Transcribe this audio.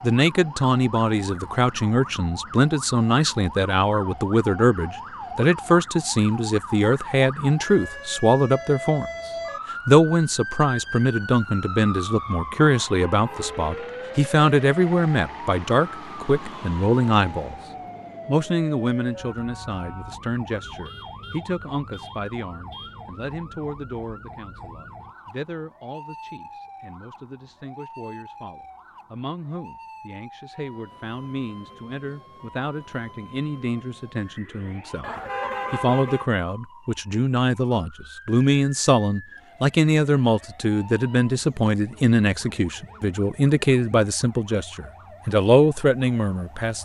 The naked, tawny bodies of the crouching urchins blended so nicely at that hour with the withered herbage that at first it seemed as if the earth had, in truth, swallowed up their forms. Though when surprise permitted Duncan to bend his look more curiously about the spot, he found it everywhere met by dark, quick, and rolling eyeballs. Motioning the women and children aside with a stern gesture, he took Uncas by the arm and led him toward the door of the council lodge. Thither all the chiefs and most of the distinguished warriors followed, among whom the anxious Heyward found means to enter without attracting any dangerous attention to himself. He followed the crowd, which drew nigh the lodges, gloomy and sullen, like any other multitude that had been disappointed in an execution, vigil indicated by the simple gesture, and a low, threatening murmur passed